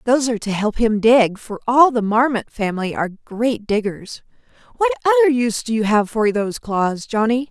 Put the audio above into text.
Those are to help him dig, for all the marmot family are great diggers. What other use do you have for those claws, Johnny?